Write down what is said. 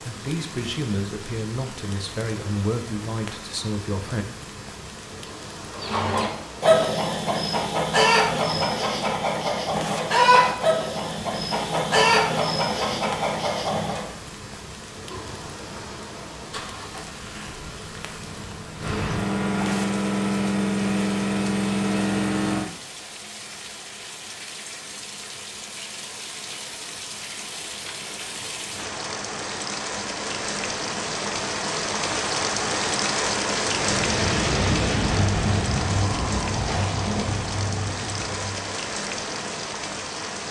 These presumers appear not in this very unworthy light to some of your friends.